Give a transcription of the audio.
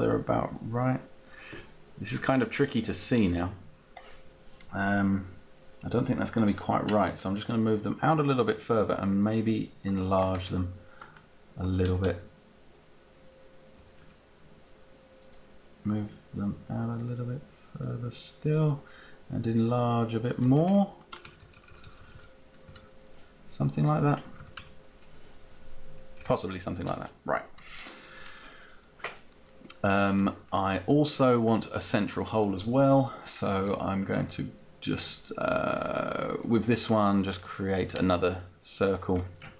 They're about right. This is kind of tricky to see now. I don't think that's going to be quite right, so I'm just going to move them out a little bit further and maybe enlarge them a little bit. Move them out a little bit further still and enlarge a bit more. Something like that. Possibly something like that. Right. I also want a central hole as well, so I'm going to just, with this one, just create another circle